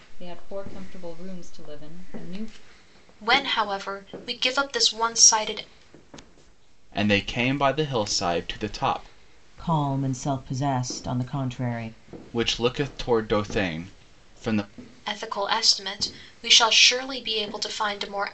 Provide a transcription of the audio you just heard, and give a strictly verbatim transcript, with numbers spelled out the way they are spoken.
They had four comfortable rooms to live in, and new... When, however, we give up this one-sided... And they came by the hillside to the top, calm and self-possessed, on the contrary, which looketh toward Dothain. From the ethical estimate, we shall surely be able to find a more